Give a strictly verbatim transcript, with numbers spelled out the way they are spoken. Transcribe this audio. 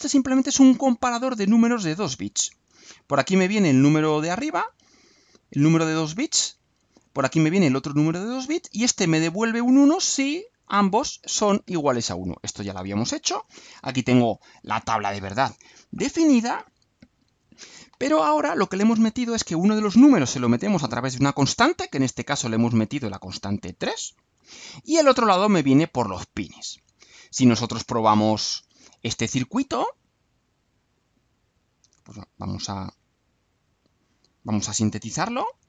Este simplemente es un comparador de números de dos bits. Por aquí me viene el número de arriba, el número de dos bits, por aquí me viene el otro número de dos bits, y este me devuelve un uno si ambos son iguales a uno. Esto ya lo habíamos hecho. Aquí tengo la tabla de verdad definida, pero ahora lo que le hemos metido es que uno de los números se lo metemos a través de una constante, que en este caso le hemos metido la constante tres, y el otro lado me viene por los pines. Si nosotros probamos este circuito, pues vamos a, vamos a sintetizarlo.